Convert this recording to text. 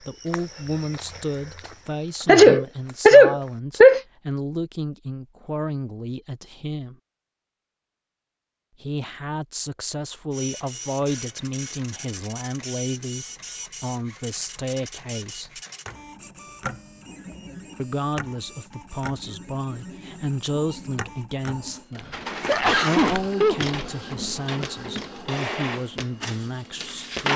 The old woman stood facing him in silence and looking inquiringly at him. He had successfully avoided meeting his landlady on the staircase, regardless of the passers-by, and jostling against them. Raoul came to his senses when he was in the next street.